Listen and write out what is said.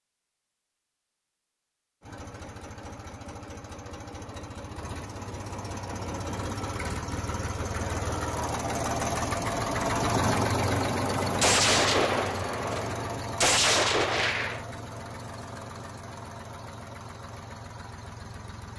(no speech)